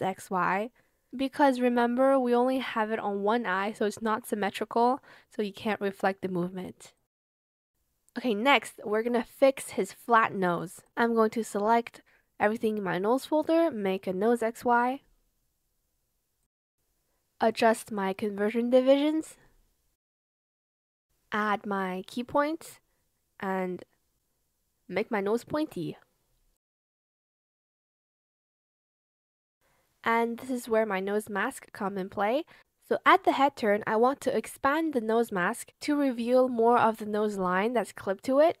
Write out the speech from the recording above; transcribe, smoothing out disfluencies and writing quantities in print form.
XY. Because remember, we only have it on one eye, so it's not symmetrical, so you can't reflect the movement. Okay, next, we're going to fix his flat nose. I'm going to select everything in my nose folder, make a nose XY, adjust my conversion divisions, add my key points, and make my nose pointy. And this is where my nose mask come in play. So at the head turn, I want to expand the nose mask to reveal more of the nose line that's clipped to it.